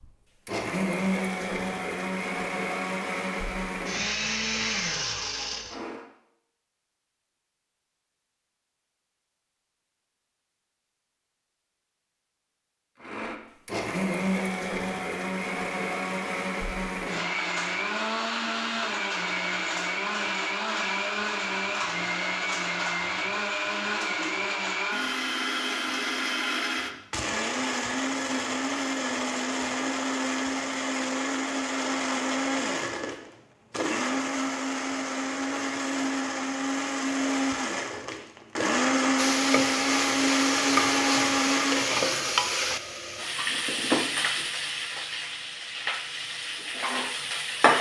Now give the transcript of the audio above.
(no speech)